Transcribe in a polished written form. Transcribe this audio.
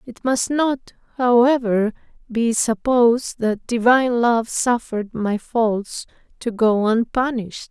It must not, however, be supposed that divine love suffered my faults to go unpunished.